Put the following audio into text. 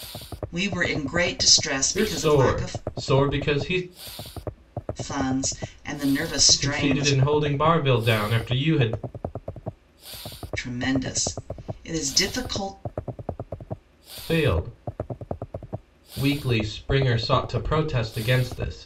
We were in great distress because of lack of sore because he funds and the nervous strain. Succeeded in holding Barville down after you had. Tremendous. It is difficult. Failed. Weekly, Springer sought to protest against this.